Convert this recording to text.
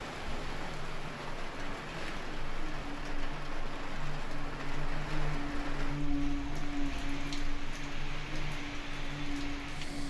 (no speech)